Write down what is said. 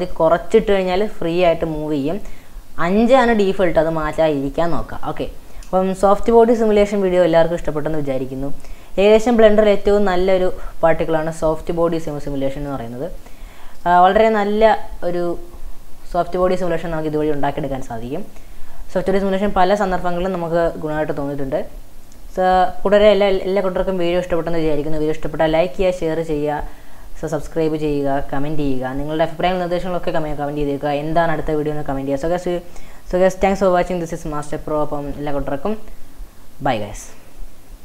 ഇത് കുറച്ചിട്ട് കഴിഞ്ഞാൽ ഫ്രീ ആയിട്ട് മൂവ് ചെയ്യും. 5 ആണ് ഡീഫോൾട്ട്, അത് മാറ്റാതിരിക്കാൻ നോക്കാം. ഓക്കെ, അപ്പം സോഫ്റ്റ് ബോഡി സിമുലേഷൻ വീഡിയോ എല്ലാവർക്കും ഇഷ്ടപ്പെട്ടെന്ന് വിചാരിക്കുന്നു. ഏകദേശം ബ്ലെൻഡറിൽ ഏറ്റവും നല്ലൊരു പാർട്ടിക്കിളാണ് സോഫ്റ്റ് ബോഡി സിമുലേഷൻ എന്ന് പറയുന്നത്. വളരെ നല്ല ഒരു സോഫ്റ്റ് ബോഡി സിമുലേഷൻ നമുക്ക് ഇതുവഴി ഉണ്ടാക്കിയെടുക്കാൻ സാധിക്കും. സോഫ്റ്റ് ബോഡി സിമുലേഷൻ പല സന്ദർഭങ്ങളിലും നമുക്ക് ഗുണമായിട്ട് തോന്നിയിട്ടുണ്ട്. കൂടാതെ എല്ലാ കൂട്ടർക്കും വീഡിയോ ഇഷ്ടപ്പെട്ടെന്ന് വിചാരിക്കുന്നു. വീഡിയോ ഇഷ്ടപ്പെട്ടാൽ ലൈക്ക് ചെയ്യുക, ഷെയർ ചെയ്യുക, സബ്സ്ക്രൈബ് ചെയ്യുക, കമൻറ്റ് ചെയ്യുക. നിങ്ങളുടെ അഭിപ്രായങ്ങളും നിർദ്ദേശങ്ങളൊക്കെ കമൻറ്റ് ചെയ്തേക്കുക. എന്താണ് അടുത്ത വീഡിയോ എന്ന് കമൻറ്റ് ചെയ്യുക. So guys thanks for watching. This is master pro. അപ്പം എല്ലാ കൂട്ടർക്കും ബൈ ഗൈസ്.